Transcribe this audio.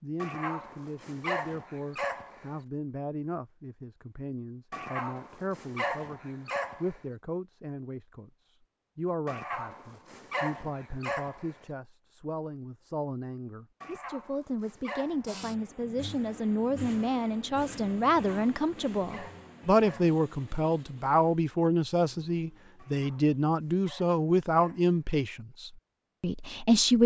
The engineer's conditions would therefore have been bad enough if his companions had not carefully covered him with their coats and waistcoats. "You are right, Captain," replied Pencroft, his chest swelling with sullen anger. Mr. Fulton was beginning to find his position as a northern man in Charleston rather uncomfortable. But if they were compelled to bow before necessity, they did not do so without impatience. And she would